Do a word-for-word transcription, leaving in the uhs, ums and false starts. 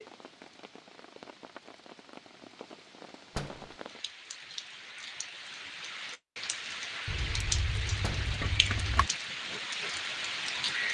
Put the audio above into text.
(no speech)